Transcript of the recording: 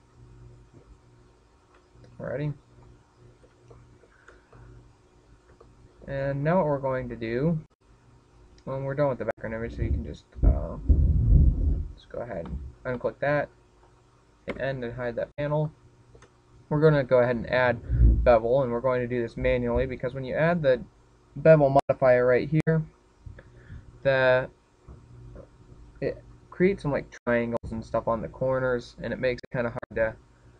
Alrighty. And now what we're going to do, when we're done with the background image, so you can just go ahead and unclick that, hit end and hide that panel. We're going to go ahead and add bevel, and we're going to do this manually because when you add the bevel modifier right here, it creates some like triangles and stuff on the corners, and it makes it kind of hard